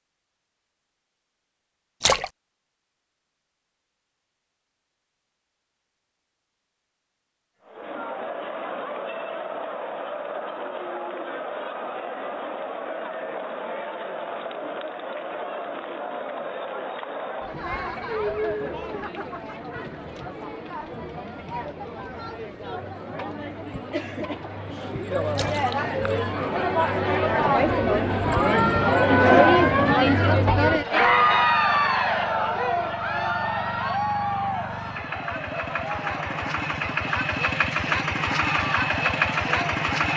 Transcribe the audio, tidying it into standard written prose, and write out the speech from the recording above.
(no speech)